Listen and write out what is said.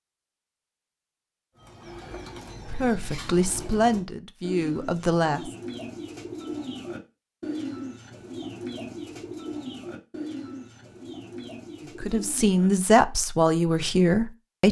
Perfectly splendid view of the last. You could have seen the Zeps while you were here.